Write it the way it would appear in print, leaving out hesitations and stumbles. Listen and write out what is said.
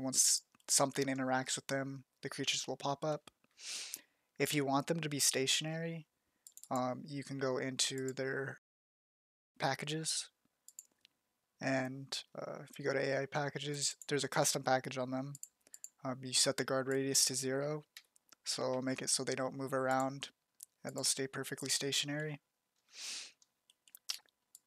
Once something interacts with them, the creatures will pop up. If you want them to be stationary, you can go into their packages, and if you go to AI packages, there's a custom package on them. You set the guard radius to 0, so it'll make it so they don't move around and they'll stay perfectly stationary.